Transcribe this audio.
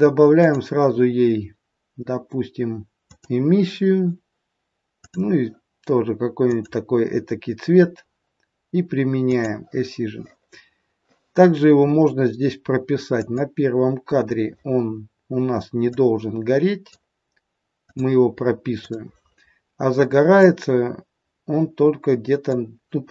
Добавляем сразу ей, допустим, эмиссию. Ну и тоже какой-нибудь такой этакий цвет. И применяем Excision. Также его можно здесь прописать. На первом кадре он у нас не должен гореть. Мы его прописываем. А загорается он только где-то